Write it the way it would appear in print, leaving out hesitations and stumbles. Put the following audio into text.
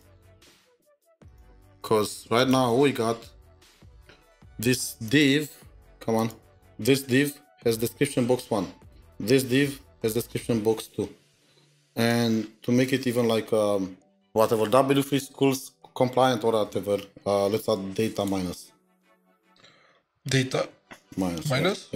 Because right now we got this div. Come on. This div has description box 1. This div has description box 2. And to make it even like whatever W3 schools compliant or whatever, let's add data minus. Data minus?